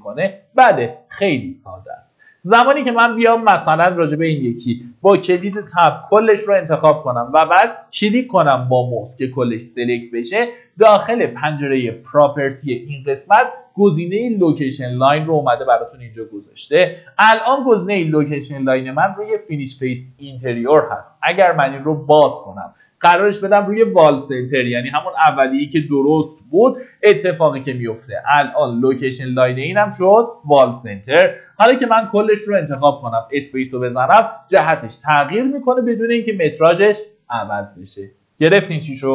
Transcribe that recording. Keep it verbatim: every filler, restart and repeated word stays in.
کنه؟ بله خیلی ساده است. زمانی که من بیام مثلا راجع به این یکی با کلید تب کلش رو انتخاب کنم و بعد کلیک کنم با موس که کلش سلکت بشه، داخل پنجره پراپرتی این قسمت گزینه لوکیشن لاین رو اومده براتون اینجا گذاشته. الان گزینه لوکیشن لاین من روی فینیش فیس اینتریور هست. اگر من این رو باز کنم قرارش بدم روی وال سنتر، یعنی همون اولیه‌ای که درست بود، اتفاقی که میفته الان لوکیشن لاین اینم شد وال سنتر. حالا که من کلش رو انتخاب کنم اسپیس رو بزنم، جهتش تغییر میکنه بدون اینکه متراژش عوض بشه. گرفتین چی شد؟